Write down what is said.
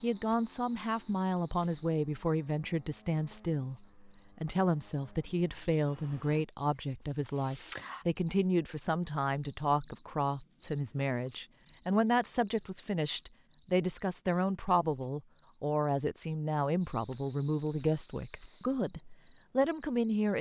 He had gone some half-mile upon his way before he ventured to stand still and tell himself that he had failed in the great object of his life. They continued for some time to talk of Crofts and his marriage, and when that subject was finished, they discussed their own probable, or as it seemed now improbable, removal to Guestwick. Good. Let him come in here